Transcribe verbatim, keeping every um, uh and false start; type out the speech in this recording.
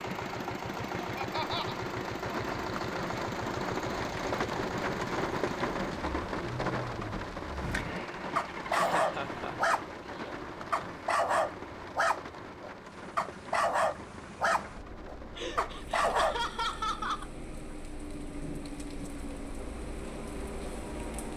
(no speech)